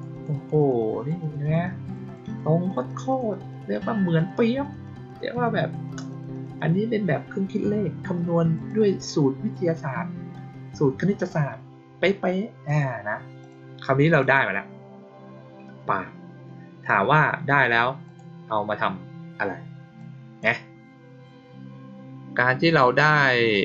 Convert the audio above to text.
โอ้โหนี่นะตรงโคตรเรียกว่าเหมือนเปี้ยมเรียกว่าแบบอันนี้เป็นแบบเครื่องคิดเลขคำนวณด้วยสูตรวิทยาศาสตร์สูตรคณิตศาสตร์เป๊ะๆนะคำนี้เราได้มาแล้วป่าถามว่าได้แล้วเอามาทำอะไรนะการที่เราได้